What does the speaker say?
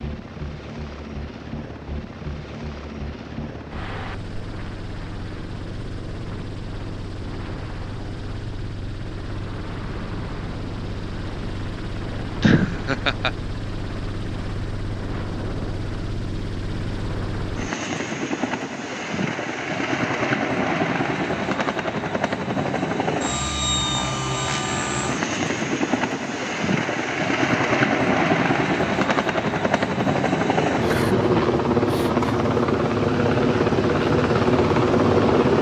(no speech)